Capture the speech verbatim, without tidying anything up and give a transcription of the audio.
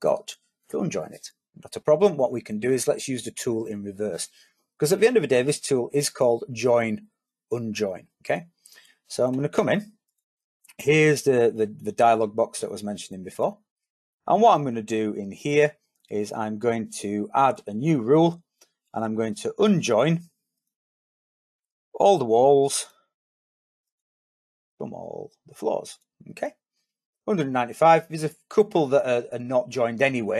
got to unjoin it. Not a problem. What we can do is let's use the tool in reverse, because at the end of the day, this tool is called join unjoin. Okay, so I'm going to come in. Here's the, the, the dialog box that I was mentioning before. And what I'm going to do in here is I'm going to add a new rule, and I'm going to unjoin all the walls from all the floors. Okay, one hundred ninety-five. There's a couple that are, are not joined anyway.